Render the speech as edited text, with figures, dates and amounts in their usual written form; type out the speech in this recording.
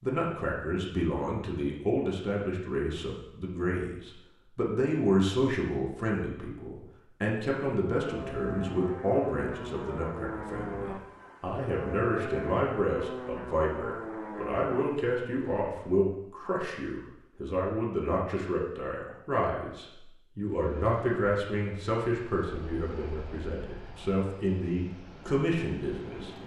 The Nutcrackers belonged to the old established race of the Greys, but they were sociable, friendly people, and kept on the best of terms with all branches of the Nutcracker family. I have nourished in my breast a viper, but I will cast you off, will crush you, as I would the noxious reptile. Rise. You are not the grasping, selfish person you have been represented. Self in the commission business.